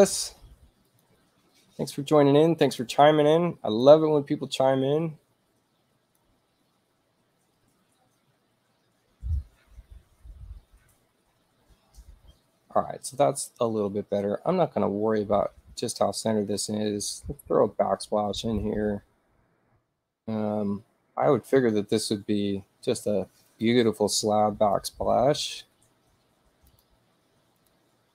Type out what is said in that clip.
Thanks for joining in. Thanks for chiming in. I love it when people chime in. All right, so that's a little bit better. I'm not going to worry about just how centered this is. Let's throw a backsplash in here. I would figure that this would be just a beautiful slab backsplash.